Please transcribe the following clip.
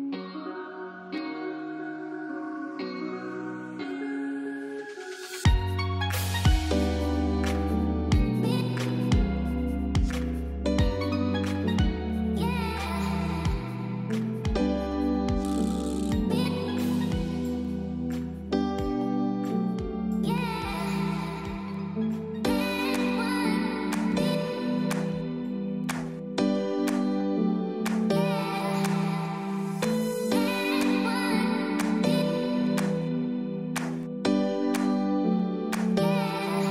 (no speech)